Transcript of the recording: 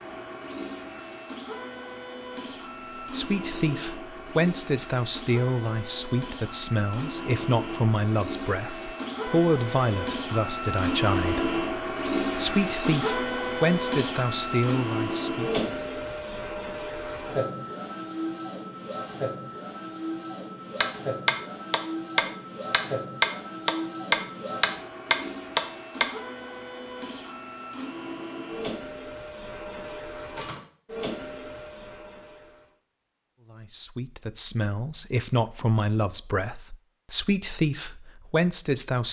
Sweet thief, whence didst thou steal thy sweet that smells, if not from my love's breath? Forward, violet, thus did I chide. Sweet thief, whence didst thou steal thy sweetness? Thy sweet that smells, if not from my love's breath? Sweet thief, whence didst thou